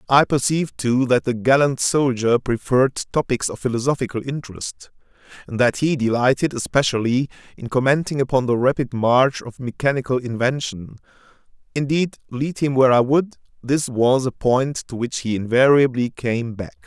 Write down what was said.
I perceived too that the gallant soldier preferred topics of philosophical interest, and that he delighted especially in commenting upon the rapid march of mechanical invention. Indeed, lead him where I would, this was a point to which he invariably came back.